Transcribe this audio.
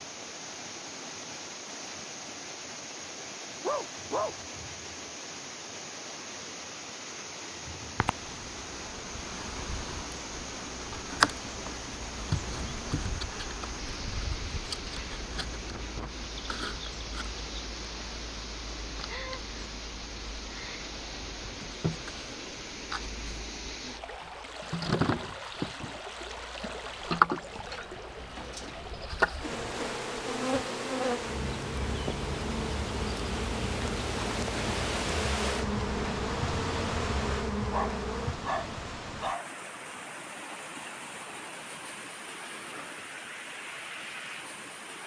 (no speech)